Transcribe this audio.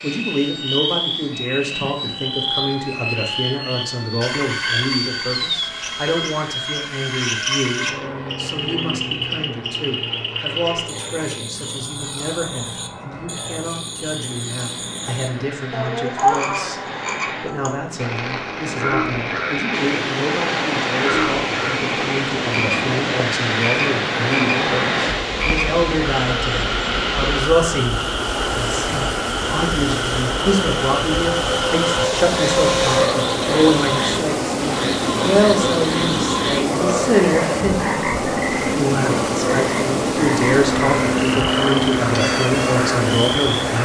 Would you believe it? Nobody here dares talk or think of coming to Adrafiena Alexandrovna with any evil purpose? I don't want to feel angry with you, so you must be kinder too. I've lost a treasure such as you have never had, and you cannot judge me now. I had a different object once, but now that's over. This is not me. Would you believe it? Nobody here dares talk or think of coming to Adrafiena Alexandrovna with any evil purpose? The elder died today. I was Zosima. 5 years ago, who's what brought me here? I used to shut myself out and throw in my shit. Well, so you say, the sinner. Wow, despite you dares talk to people coming to Adrafiena Alexandrovna with